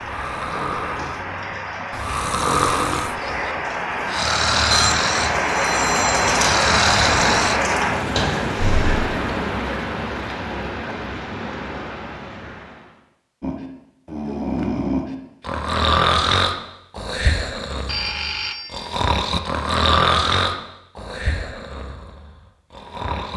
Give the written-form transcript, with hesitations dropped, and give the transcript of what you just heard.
(no speech)